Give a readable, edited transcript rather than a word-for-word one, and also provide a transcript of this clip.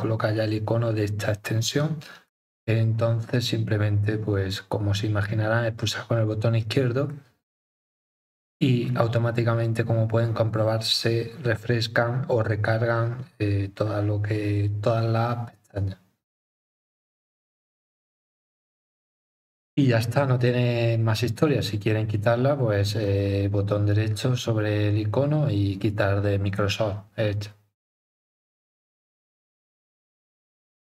coloca ya el icono de esta extensión. Entonces simplemente, pues como se imaginarán, es pulsar con el botón izquierdo y automáticamente, como pueden comprobar, se refrescan o recargan todas las pestañas. Y ya está, no tiene más historia. Si quieren quitarla, pues botón derecho sobre el icono y quitar de Microsoft Edge.